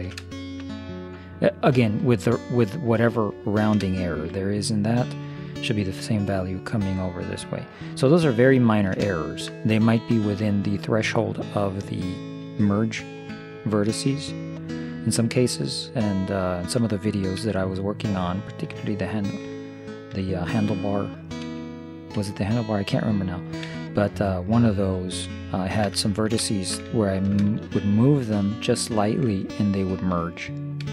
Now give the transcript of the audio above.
Again, with whatever rounding error there is in that, should be the same value coming over this way. So those are very minor errors. They might be within the threshold of the merge vertices in some cases, and in some of the videos that I was working on, particularly the handlebar. Was it the handlebar? I can't remember now. But one of those, I had some vertices where I would move them just slightly and they would merge.